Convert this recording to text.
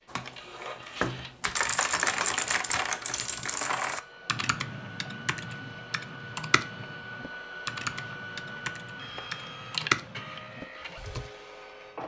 (no speech)